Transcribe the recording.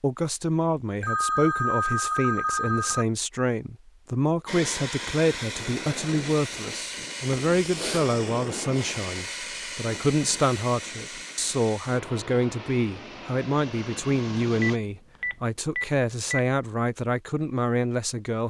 Auguste Mildmay had spoken of his phoenix in the same strain. The Marquise had declared her to be utterly worthless. I'm a very good fellow while the sun shines, but I couldn't stand hardship. Saw how it was going to be, how it might be between you and me. I took care to say outright that I couldn't marry unless a girl